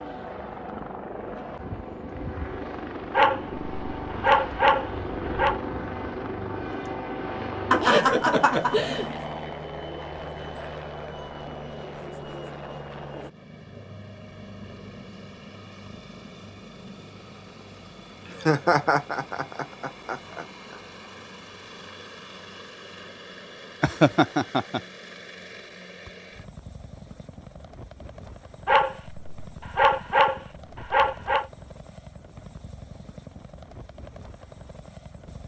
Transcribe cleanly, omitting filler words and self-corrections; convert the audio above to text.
(no speech)